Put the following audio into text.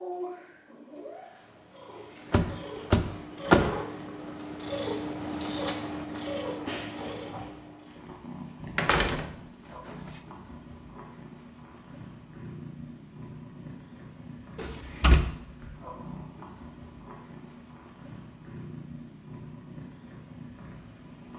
(no speech)